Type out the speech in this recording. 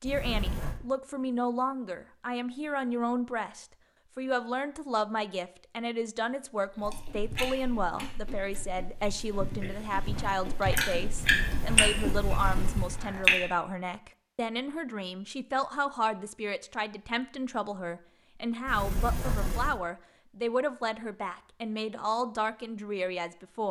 Dear Annie, look for me no longer. I am here on your own breast. For you have learned to love my gift, and it has done its work most faithfully and well, the fairy said, as she looked into the happy child's bright face, and laid her little arms most tenderly about her neck. Then in her dream, she felt how hard the spirits tried to tempt and trouble her, and how, but for her flower, they would have led her back, and made all dark and dreary as before.